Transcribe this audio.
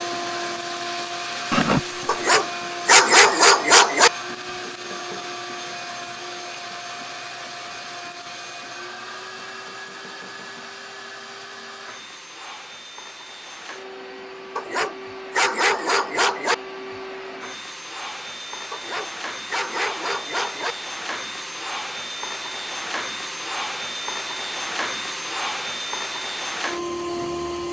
(no speech)